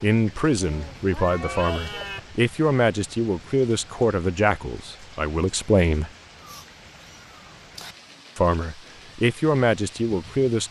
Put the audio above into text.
"In prison," replied the farmer. "If your majesty will clear this court of the jackals, I will explain." Farmer: "If your majesty will clear this